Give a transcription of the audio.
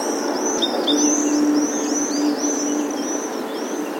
(no speech)